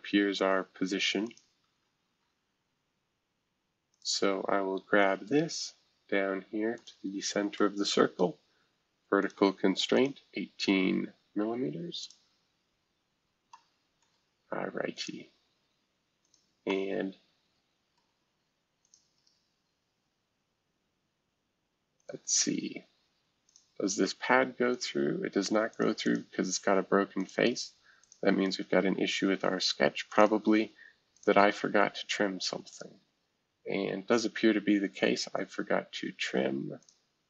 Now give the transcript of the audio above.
here's our position. So I will grab this down here to the center of the circle, vertical constraint 18 millimeters. Alrighty. And let's see. Does this pad go through? It does not go through because it's got a broken face. That means we've got an issue with our sketch, probably that I forgot to trim something. And it does appear to be the case. I forgot to trim